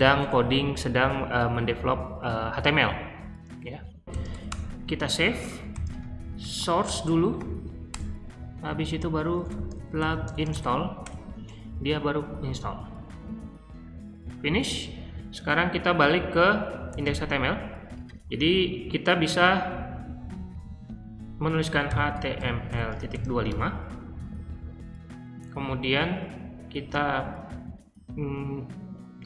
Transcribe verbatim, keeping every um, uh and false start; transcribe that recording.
sedang coding, sedang uh, mendevelop uh, H T M L. Ya. Kita save, source dulu, habis itu baru plug install, dia baru install. Finish. Sekarang kita balik ke index H T M L. Jadi kita bisa menuliskan H T M L titik dua puluh lima, kemudian kita hmm,